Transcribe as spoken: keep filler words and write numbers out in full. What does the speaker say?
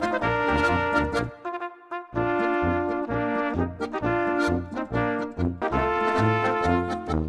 (no speech)